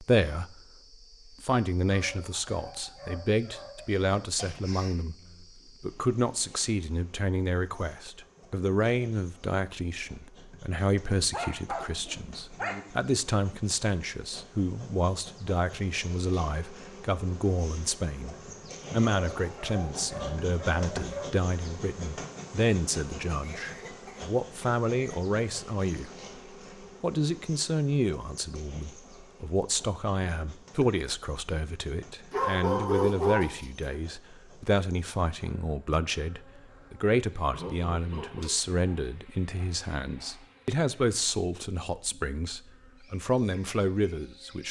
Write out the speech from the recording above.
There, finding the nation of the Scots, they begged to be allowed to settle among them, but could not succeed in obtaining their request. Of the reign of Diocletian, and how he persecuted the Christians. At this time Constantius, who, whilst Diocletian was alive, governed Gaul and Spain, a man of great clemency and urbanity, died in Britain. Then said the judge, "What family or race are you?" "What does it concern you?" answered Alban. "Of what stock I am." Claudius crossed over to it, and within a very few days, without any fighting or bloodshed, the greater part of the island was surrendered into his hands. It has both salt and hot springs, and from them flow rivers which